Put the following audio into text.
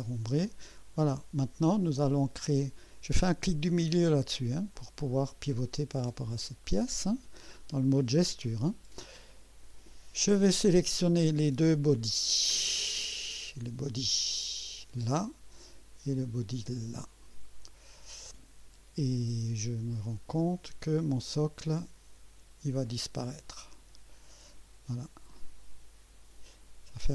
ombré. Voilà, maintenant nous allons créer, je fais un clic du milieu là-dessus pour pouvoir pivoter par rapport à cette pièce, dans le mode gesture. Je vais sélectionner les deux bodies, le body là et le body là. Et je me rends compte que mon socle, il va disparaître. Voilà.